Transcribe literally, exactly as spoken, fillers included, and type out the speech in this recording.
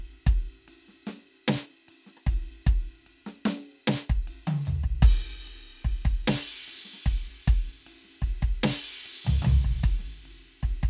(no speech)